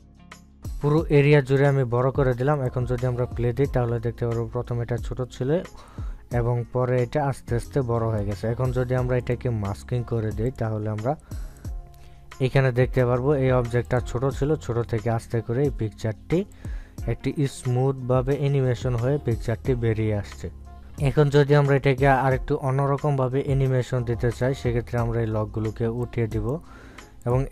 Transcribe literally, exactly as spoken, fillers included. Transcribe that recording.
পুরো এরিয়া জুড়ে আমি বড় করে দিলাম। এখন যদি আমরা প্লে দিই তাহলে দেখতে পারবো প্রথমে এটা ছোট ছিল এবং পরে এটা আস্তে আস্তে বড় হয়ে গেছে। এখন যদি আমরা এটাকে মাস্কিং করে দিই তাহলে আমরা এখানে দেখতে পারবো এই অবজেক্টটা ছোট ছিল, ছোট থেকে আস্তে করে এই পিকচারটি একটি স্মুথ ভাবে অ্যানিমেশন হয়ে পিকচারটি বেরিয়ে আসছে। এখন যদি আমরা এটাকে আরেকটু অন্যরকম ভাবে অ্যানিমেশন দিতে চাই সেক্ষেত্রে আমরা এই লকগুলোকে উঠিয়ে দিব এবং